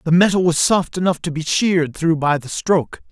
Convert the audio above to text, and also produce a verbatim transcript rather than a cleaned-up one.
The metal was soft enough to be sheared through by the stroke.